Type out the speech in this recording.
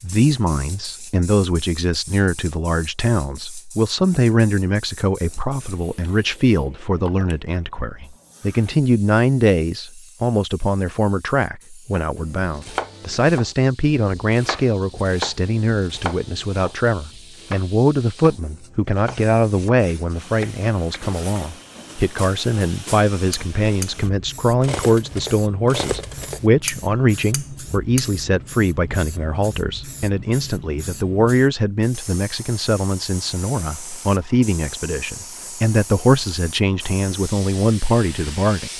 These mines, and those which exist nearer to the large towns, will someday render New Mexico a profitable and rich field for the learned antiquary. They continued 9 days, almost upon their former track, when outward bound. The sight of a stampede on a grand scale requires steady nerves to witness without tremor, and woe to the footman who cannot get out of the way when the frightened animals come along. Kit Carson and 5 of his companions commenced crawling towards the stolen horses, which, on reaching, were easily set free by cutting their halters, and it instantly that the warriors had been to the Mexican settlements in Sonora on a thieving expedition, and that the horses had changed hands with only one party to the bargain.